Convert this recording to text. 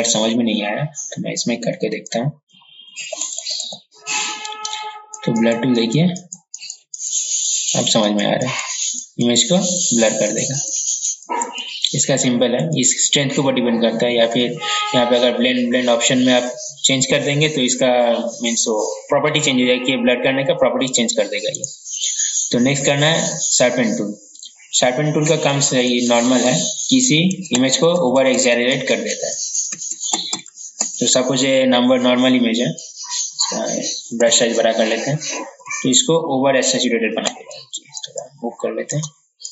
समझ में नहीं आया तो मैं इसमें करके देखता हूँ। तो ब्लर टूल देखिए अब समझ में आ रहा है, इमेज को ब्लर कर देगा। इसका सिंपल है, इस स्ट्रेंथ के ऊपर डिपेंड करता है, या फिर यहाँ पे अगर ब्लेंड ऑप्शन में आप चेंज कर देंगे तो इसका मीन्स वो प्रॉपर्टी चेंज हो जाएगी, ब्लर करने का प्रॉपर्टी चेंज कर देगा ये। तो नेक्स्ट करना है शार्पन टूल। शार्पन टूल का काम सही नॉर्मल है, किसी इमेज को ओवर एक्सैजरेट कर देता है। तो सपोज ये नॉर्मल इमेज है, ब्रश साइज बड़ा कर लेते हैं, तो इसको ओवर सैचुरेटेड बना देगा, मूव कर लेते हैं।